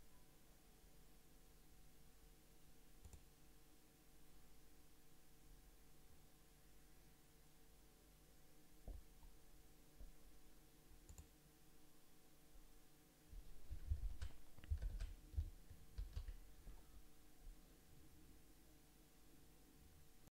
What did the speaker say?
(no speech)